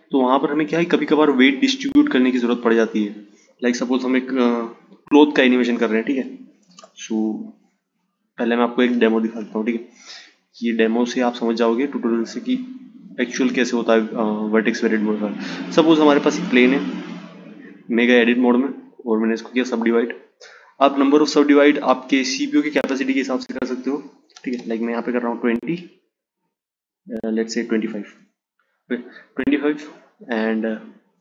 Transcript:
तो वहाँ पर हमें क्या है, कभी कभार वेट डिस्ट्रीब्यूट करने की जरूरत पड़ जाती है। लाइक सपोज हम एक क्लोथ का एनिमेशन कर रहे हैं, ठीक है। सो पहले मैं आपको एक डेमो दिखा देता हूँ, ठीक है। ये डेमो से आप समझ जाओगे ट्यूटोरियल से कि एक्चुअल कैसे होता है वर्टेक्स एडिट मोड का। सपोज हमारे पास एक प्लेन है, मैं गया एडिट मोड में और मैंने इसको किया सब डिवाइड। आप नंबर ऑफ सब डिवाइड आपके सीपीयू की कैपेसिटी के हिसाब से कर सकते हो, ठीक है। लाइक मैं यहाँ पे कर रहा हूँ 20, लेट्स से 25 एंड